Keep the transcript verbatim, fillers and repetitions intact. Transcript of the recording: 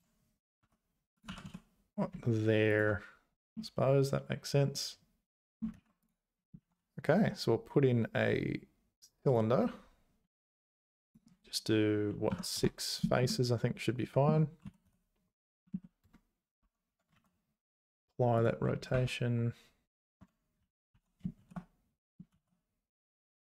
there. I suppose that makes sense. Okay, so we'll put in a cylinder. Just do, what, six faces, I think should be fine. Apply that rotation.